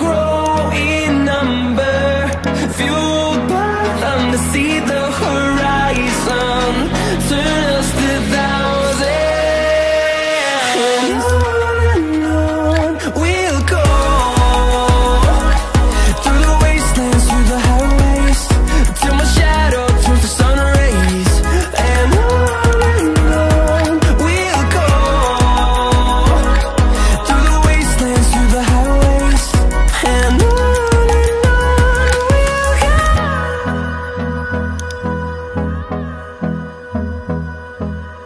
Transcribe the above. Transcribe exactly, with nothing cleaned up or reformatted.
grow in number, fueled by them to see the horizon, turn us to thousands, and on and on we'll go, through the wastelands, through the highways, till my shadow turns to sun rays, and on and on we'll go, through the wastelands, through the highways, and on and on we'll go.